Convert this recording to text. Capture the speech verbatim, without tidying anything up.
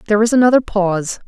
There was another pause.